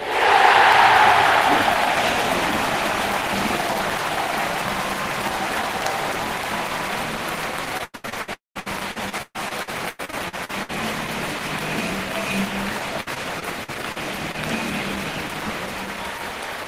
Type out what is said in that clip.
(no speech)